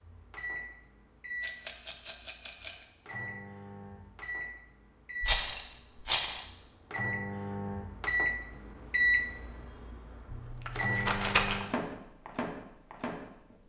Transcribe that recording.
(no speech)